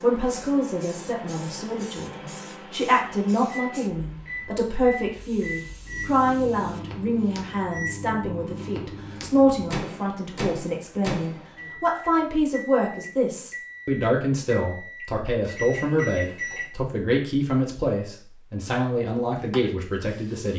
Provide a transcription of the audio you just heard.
When Pascozza, their stepmother, saw the children, she acted not like a woman, but a perfect fury, crying aloud, wringing her hands, stamping with her feet, snorting like a frightened horse, and exclaiming, "What fine piece of work is this?" Dark and still, Tarpeia stole from her bed, took the great key from its place, and silently unlocked the gate which protected the city.